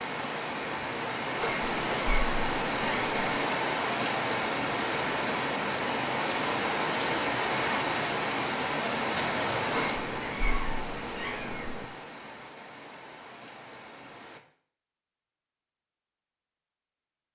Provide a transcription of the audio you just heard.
(no speech)